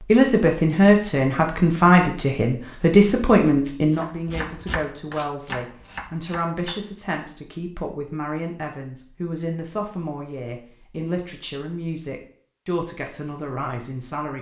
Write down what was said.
Elizabeth in her turn had confided to him her disappointment in not being able to go to Wellesley and her ambitious attempts to keep up with Marian Evans, who was in the sophomore year in literature and music, sure to get another rise in salary.